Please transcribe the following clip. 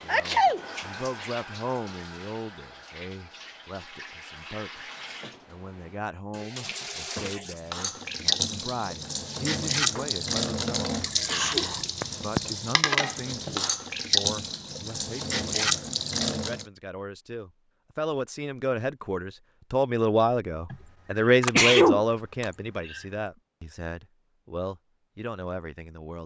Achoo! And folks left home in the old days, they left it with some purpose. And when they got home, they stayed there and had some pride in it. His in his way a clever fellow, Mr. Ferdinand, but is none the less dangerous, for he left papers for them. The regiment's got orders, too. A fellow what seen him go to headquarters told me a little while ago. And they're raising blades all over camp. Anybody can see that. He said, well, you don't know everything in the world.